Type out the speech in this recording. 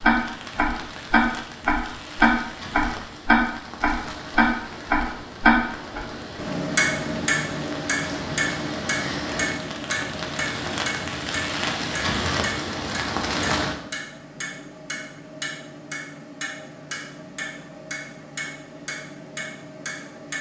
(no speech)